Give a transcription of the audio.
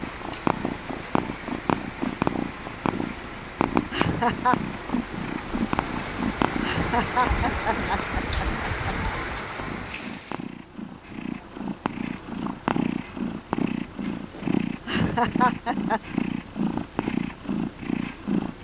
(no speech)